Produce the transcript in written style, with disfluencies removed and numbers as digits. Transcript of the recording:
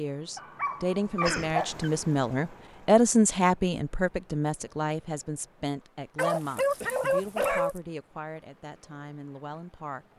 years, dating from his marriage to Miss Miller, Edison's happy and perfect domestic life has been spent at Glenmont, a beautiful property acquired at that time in Llewellyn Park